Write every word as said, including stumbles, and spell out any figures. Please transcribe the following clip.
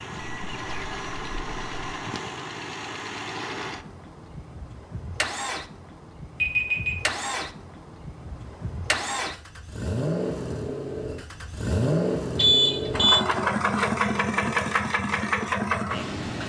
(no speech)